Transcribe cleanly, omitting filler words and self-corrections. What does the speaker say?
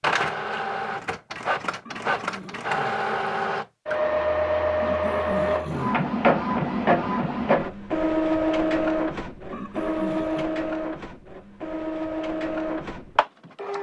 (no speech)